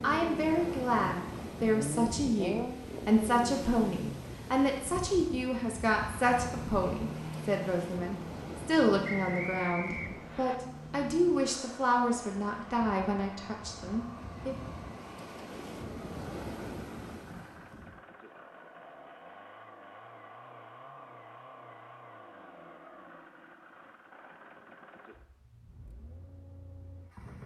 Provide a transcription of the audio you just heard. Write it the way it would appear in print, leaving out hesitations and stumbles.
I am very glad there is such a ewe and such a pony, and that such a ewe has got such a pony, said Rosamond, still looking on the ground. But I do wish the flowers would not die when I touch them.